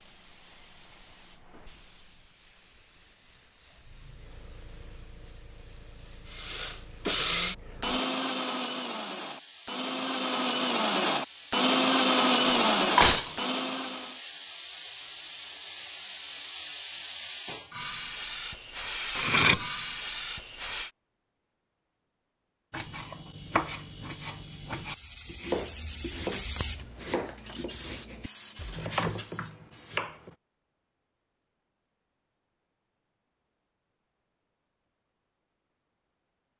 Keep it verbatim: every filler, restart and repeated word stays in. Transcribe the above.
(no speech)